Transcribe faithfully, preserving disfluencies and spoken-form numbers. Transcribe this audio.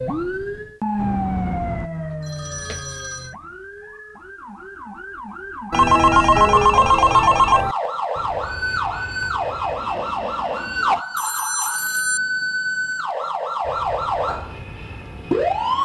(no speech)